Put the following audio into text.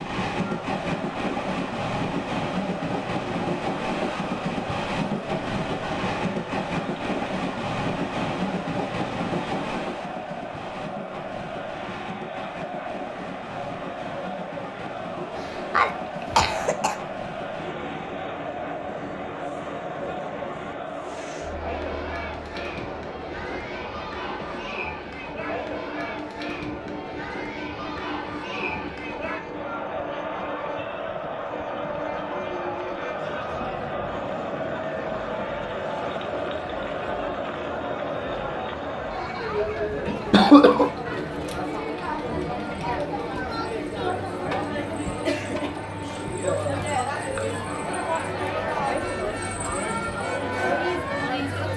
(no speech)